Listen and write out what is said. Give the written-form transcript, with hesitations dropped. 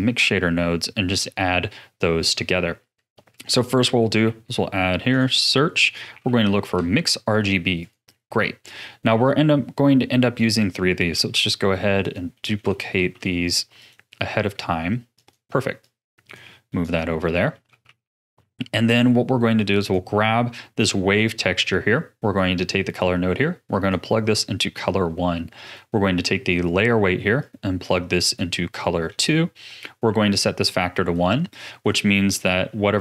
mix shader nodes and just add those together. So first what we'll do is we'll add here, search. We're going to look for mix RGB. Great. Now we're going to end up using 3 of these. So let's just go ahead and duplicate these ahead of time. Perfect. Move that over there. And then what we're going to do is we'll grab this wave texture here. We're going to take the color node here. We're going to plug this into color 1. We're going to take the layer weight here and plug this into color 2. We're going to set this factor to 1, which means that whatever